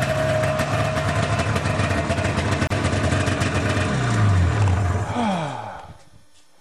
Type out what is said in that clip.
(no speech)